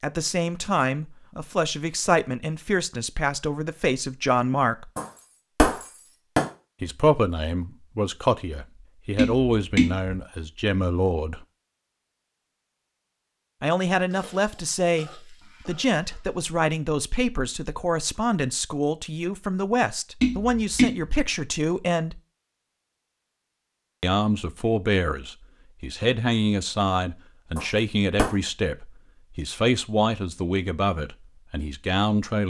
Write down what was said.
At the same time, a flush of excitement and fierceness passed over the face of John Mark. His proper name was Cottier. He had always been known as Jem O'Lord. I only had enough left to say, "The gent that was writing those papers to the correspondence school to you from the West, the one you sent your picture to, and—" The arms of 4 bearers, his head hanging aside and shaking at every step, his face white as the wig above it, and his gown trailing